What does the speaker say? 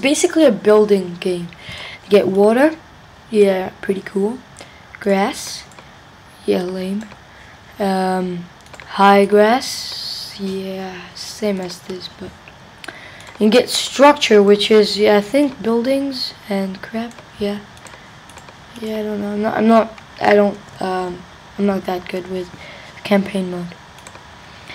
Basically a building game. You get water, yeah, pretty cool. Grass, yeah, lame. High grass, yeah, same as this, but you get structure, which is, yeah, I think buildings and crap, yeah. Yeah, I don't know. I'm not that good with campaign mode.